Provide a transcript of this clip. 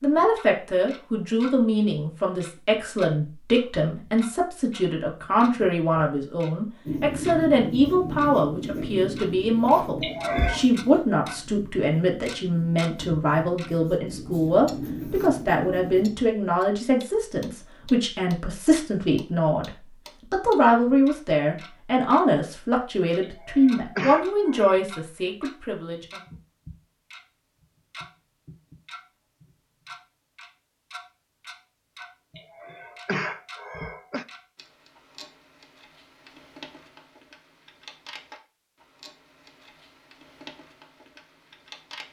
The malefactor, who drew the meaning from this excellent dictum and substituted a contrary one of his own, exerted an evil power which appears to be immortal. She would not stoop to admit that she meant to rival Gilbert in schoolwork, because that would have been to acknowledge his existence, which Anne persistently ignored. But the rivalry was there, and honors fluctuated between them. One who enjoys the sacred privilege of